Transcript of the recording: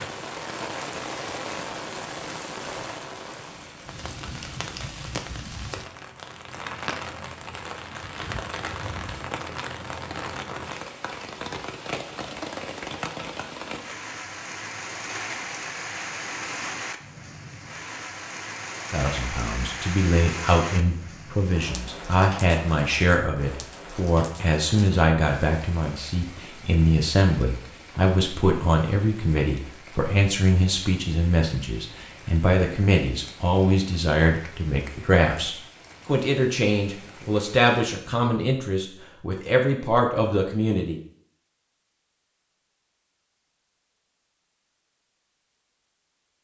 £1,000 to be laid out in provisions. I had my share of it, for as soon as I got back to my seat in the assembly, I was put on every committee for answering his speeches and messages, and by the committees always desired to make the drafts. Frequent interchange will establish a common interest with every part of the community.